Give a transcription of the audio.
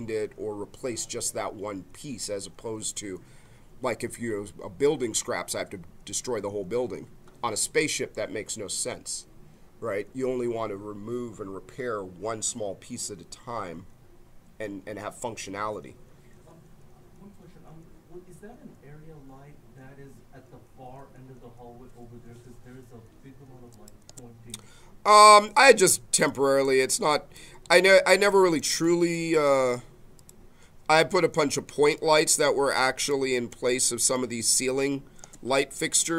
it or replace just that one piece, as opposed to, like, if a building scraps, I have to destroy the whole building. On a spaceship, that makes no sense, right? You only want to remove and repair one small piece at a time and have functionality. One question, is that an area light that is at the far end of the hallway over there? Because there is a big amount of light pointing. I just temporarily, it's not, I never really truly, I put a bunch of point lights that were actually in place of some of these ceiling light fixtures.